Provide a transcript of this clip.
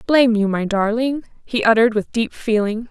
blame you, my darling," he uttered with deep feeling.